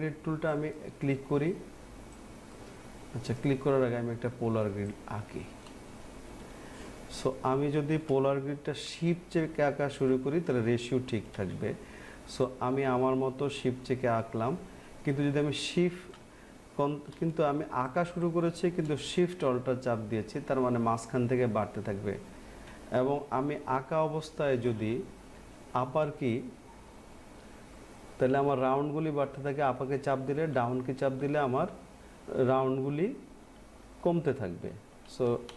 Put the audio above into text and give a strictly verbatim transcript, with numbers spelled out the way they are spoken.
Grid টুলটা আমি click করি। আচ্ছা, ক্লিক করার আগে আমি একটা পোলার গ্রিড আঁকি। সো আমি যদি পোলার গ্রিডটা শিপ চেকে আঁকা শুরু করি তাহলে রেশিও ঠিক থাকবে। সো আমি আমার মতো শিপ চেকে আঁকলাম, কিন্তু যদি আমি শিফট কিন্তু আমি আঁকা শুরু করেছি কিন্তু শিফট অল্টার চাপ দিয়েছি, তার মানে মাঝখান থেকে বাড়তে থাকবে। এবং আমি আঁকা অবস্থায় যদি আপার কি, তাহলে আমার রাউন্ডগুলি বাড়তে থাকে। আপাকে চাপ দিলে, ডাউনকে চাপ দিলে আমার রাউন্ডগুলি কমতে থাকবে। সো